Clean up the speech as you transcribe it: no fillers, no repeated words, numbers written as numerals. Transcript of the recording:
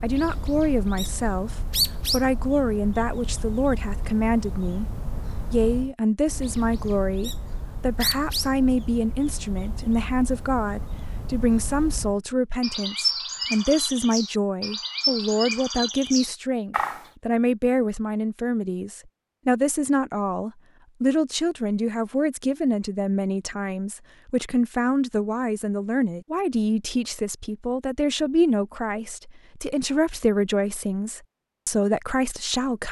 I do not glory of myself, but I glory in that which the Lord hath commanded me. Yea, and this is my glory, that perhaps I may be an instrument in the hands of God, to bring some soul to repentance. And this is my joy. O Lord, wilt thou give me strength, that I may bear with mine infirmities. Now this is not all. Little children do have words given unto them many times, which confound the wise and the learned. Why do ye teach this people that there shall be no Christ, to interrupt their rejoicings, so that Christ shall come?